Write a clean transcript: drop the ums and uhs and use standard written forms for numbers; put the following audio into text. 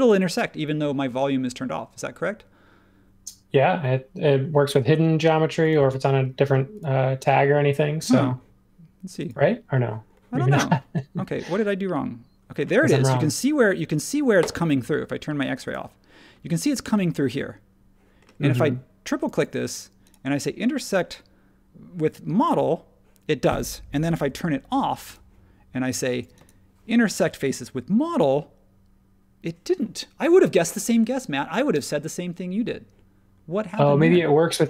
It'll intersect even though my volume is turned off. Is that correct? Yeah, it works with hidden geometry, or if it's on a different tag or anything. So let's see. Right or no? I don't know. Okay, what did I do wrong? Okay, there it is. You can see where it's coming through. If I turn my X-ray off, you can see it's coming through here. And if I triple click this and I say intersect with model, it does. And then if I turn it off and I say intersect faces with model, it didn't. I would have guessed the same guess, Matt. I would have said the same thing you did. What happened? Oh, maybe it works with